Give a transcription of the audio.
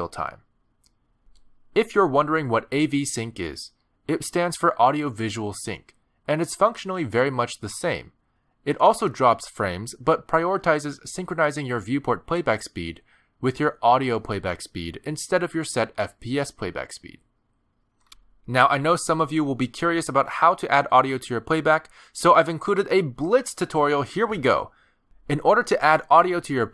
time. If you're wondering what AV Sync is, it stands for Audio-Visual Sync, and it's functionally very much the same. It also drops frames, but prioritizes synchronizing your viewport playback speed with your audio playback speed instead of your set FPS playback speed. Now, I know some of you will be curious about how to add audio to your playback, so I've included a blitz tutorial. Here we go. In order to add audio to your